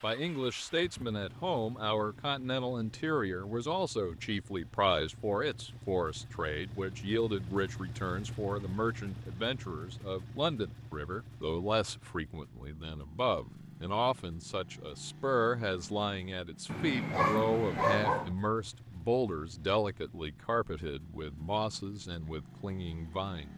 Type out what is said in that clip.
By English statesmen at home, our continental interior was also chiefly prized for its forest trade, which yielded rich returns for the merchant adventurers of London River, though less frequently than above. And often such a spur has lying at its feet a row of half-immersed boulders delicately carpeted with mosses and with clinging vines.